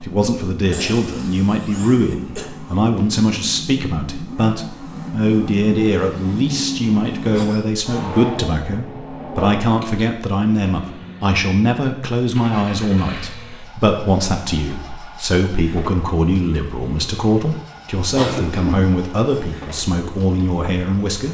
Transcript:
If it wasn't for the dear children, you might be ruined, and I wouldn't so much as speak about it. But, oh dear, dear, at least you might go where they smoke good tobacco. But I can't forget that I'm their mother. I shall never close my eyes all night. But what's that to you? So people can call you liberal, Mr. Caudle? Yourself who come home with other people's smoke all in your hair and whiskers?